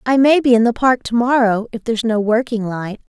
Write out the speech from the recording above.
I may be in the park tomorrow if there's no working light.